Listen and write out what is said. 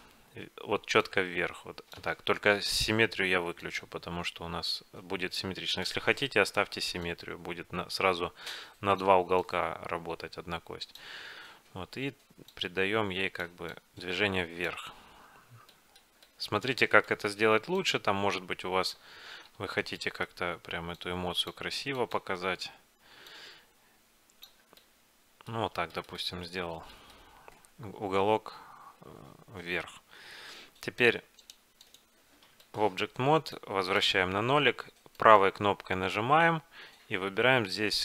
вот четко вверх. Вот так. Только симметрию я выключу, потому что у нас будет симметрично. Если хотите, оставьте симметрию. Будет сразу на два уголка работать одна кость. Вот. И придаем ей как бы движение вверх. Смотрите, как это сделать лучше. Там, может быть, у вас вы хотите как-то прям эту эмоцию красиво показать. Ну, вот так, допустим, сделал. Уголок вверх. Теперь в Object Mode возвращаем на нолик. Правой кнопкой нажимаем и выбираем здесь